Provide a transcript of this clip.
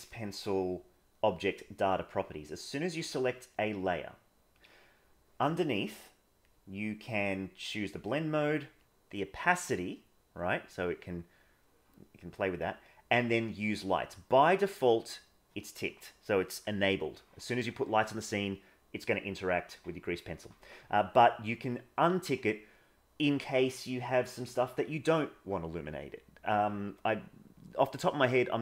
pencil object data properties. As soon as you select a layer, underneath you can choose the blend mode, the opacity, right? So you can play with that, and then use lights. By default, it's ticked, so it's enabled. As soon as you put lights on the scene, it's going to interact with your grease pencil. But you can untick it in case you have some stuff that you don't want illuminated. Off the top of my head, I'm